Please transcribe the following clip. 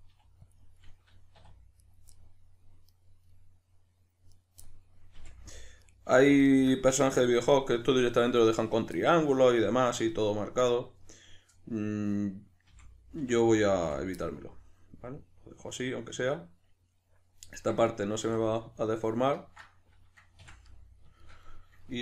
Hay personajes de videojuegos que esto directamente lo dejan con triángulos y demás y todo marcado. Yo voy a evitármelo, ¿vale? Lo dejo así, aunque sea. Esta parte no se me va a deformar.